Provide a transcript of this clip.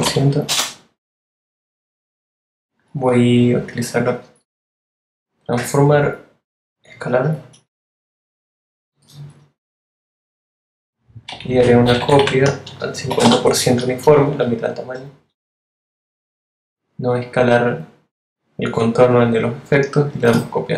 Siento. Voy a utilizar la transformer escalar y haré una copia al 50% uniforme, la mitad del tamaño. No escalar el contorno de los efectos y le damos copiar.